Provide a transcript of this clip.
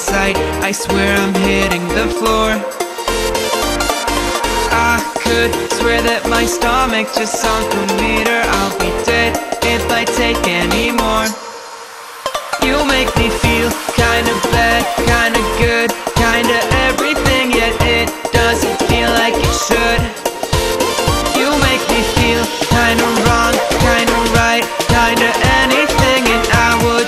sight, I swear I'm hitting the floor. I could swear that my stomach just sunk a meter. I'll be dead if I take any more. You make me feel kinda bad, kinda good, kinda everything, yet it doesn't feel like it should. You make me feel kinda wrong, kinda right, kinda anything, and I would